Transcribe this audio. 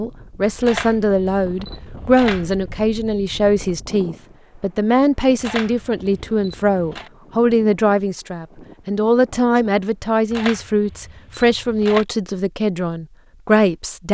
restless under the load, groans and occasionally shows his teeth, but the man paces indifferently to and fro, holding the driving strap, and all the time advertising his fruits, fresh from the orchards of the Kedron, grapes,